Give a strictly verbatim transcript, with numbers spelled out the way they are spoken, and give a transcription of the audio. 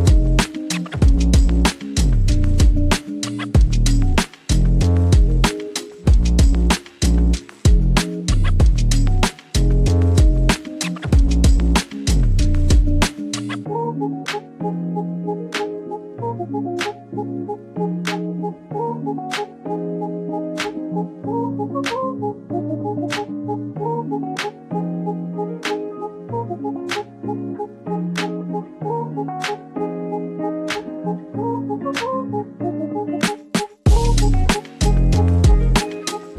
(no speech)